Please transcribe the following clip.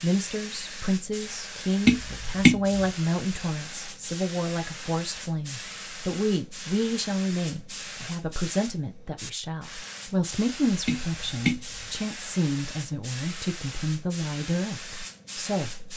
Ministers, princes, kings will pass away like mountain torrents, civil war like a forest flame. But we shall remain. I have a presentiment that we shall. Whilst making this reflection, chance seemed, as it were, to give him the lie direct. So,